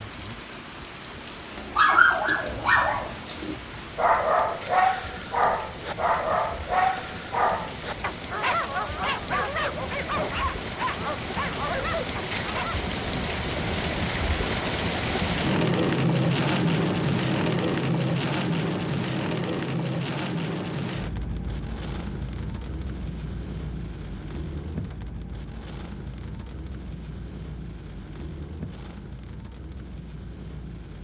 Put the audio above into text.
(no speech)